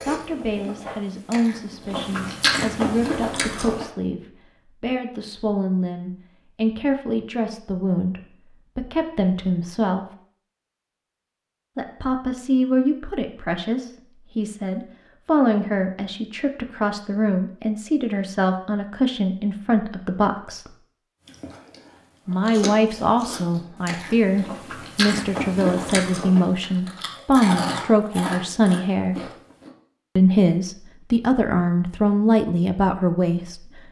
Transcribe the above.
Dr. Bayliss had his own suspicions as he ripped up the coat sleeve, bared the swollen limb, and carefully dressed the wound, but kept them to himself. "Let Papa see where you put it, precious," he said, following her as she tripped across the room and seated herself on a cushion in front of the box. "My wife's also, I fear," Mr. Travilla said with emotion, fondly stroking her sunny hair. In his, the other arm thrown lightly about her waist,